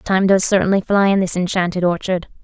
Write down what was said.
Time does certainly fly in this enchanted orchard.